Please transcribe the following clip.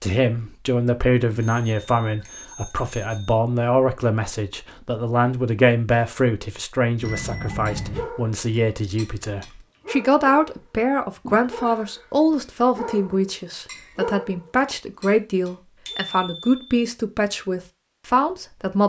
To him, during the period of the 9-year famine, a prophet had borne the oracular message that the land would again bear fruit if a stranger was sacrificed once a year to Jupiter. She got out a pair of grandfather's oldest velveteen breeches that had been patched a great deal, and found a good piece to patch with. Found that Mother